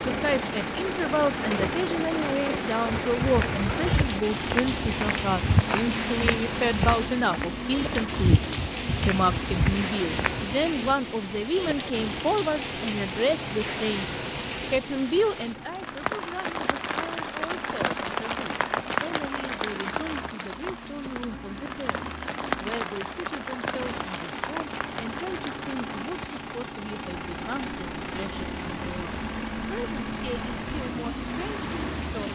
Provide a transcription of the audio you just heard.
exercise at intervals and occasionally lays down her work and presses both spoons to her heart. Seems to me we've had about enough of kings and queens, remarked Captain Bill. Then one of the women came forward and addressed the stranger. Captain Bill and I propose running the island ourselves after this. Finally, they returned to the great throne room of the terrace, where they seated themselves on the throne and tried to think what could possibly have become of the precious Andorra. Presence here is still more strange than the story